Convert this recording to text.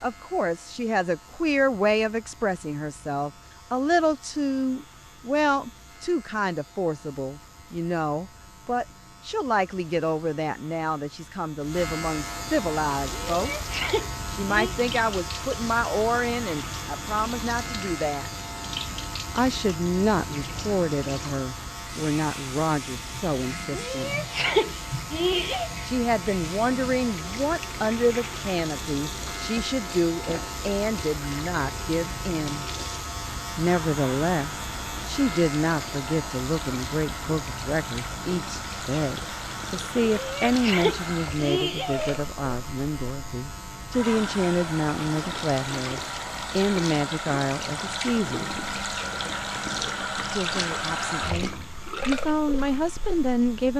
Of course, she has a queer way of expressing herself, a little too kind of forcible, you know, but she'll likely get over that now that she's come to live among civilized folks. She might think I was putting my oar in, and I promise not to do that. I should not report it of her were not Roger so insistent. She had been wondering what under the canopy she should do if Anne did not give in. Nevertheless, she did not forget to look in the Great Book of Records each day to see if any mention was made of the visit of Ozma and Dorothy to the Enchanted Mountain of the Flatheads and the Magic Isle of the Skeezers. Still very absently. You found my husband and gave him